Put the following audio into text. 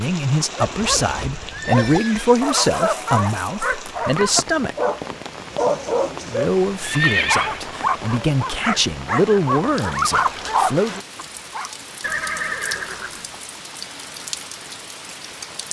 in his upper side and rigged for himself a mouth and a stomach. There were feeders out and began catching little worms and floating.